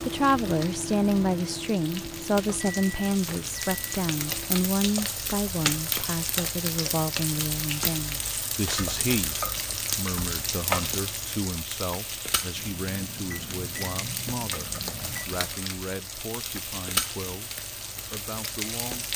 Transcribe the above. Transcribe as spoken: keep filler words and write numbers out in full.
The traveler, standing by the stream, saw the seven pansies swept down, and one by one passed over the revolving wheel in vain. "This is he," murmured the hunter to himself as he ran to his wigwam's mother, wrapping red porcupine quills about the long